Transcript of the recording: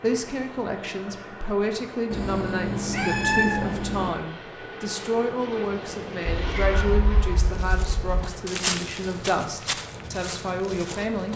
These care collections poetically denominates the tooth of time, destroy all the works of man, and gradually reduce the hardest rocks to the condition of dust. Satisfy all your family.